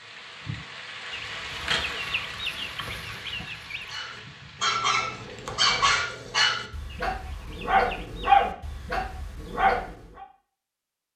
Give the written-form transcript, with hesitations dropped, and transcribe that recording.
(no speech)